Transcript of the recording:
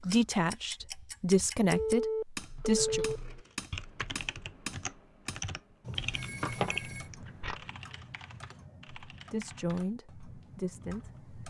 detached, disconnected, disjointed. Disjoined, distant,